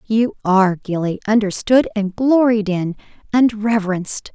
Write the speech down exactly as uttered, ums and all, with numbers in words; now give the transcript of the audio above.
You are, Gilly, understood and gloried in and reverenced.